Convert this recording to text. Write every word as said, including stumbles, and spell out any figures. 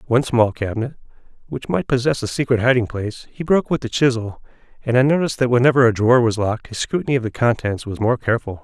One small cabinet, which might possess a secret hiding place, he broke with the chisel, and I noticed that whenever a drawer was locked, his scrutiny of the contents was more careful.